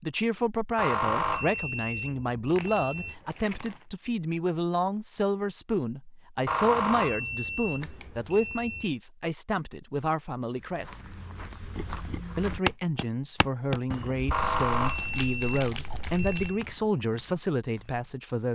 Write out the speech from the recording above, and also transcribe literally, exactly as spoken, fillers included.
The cheerful proprietor, recognizing my blue blood, attempted to feed me with a long silver spoon. I so admired the spoon that with my teeth I stamped it with our family crest. Military engines for hurling great stones leave the road, and that the Greek soldiers facilitate passage for those